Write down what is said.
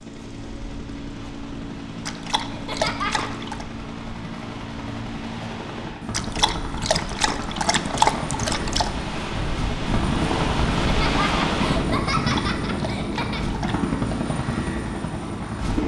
(no speech)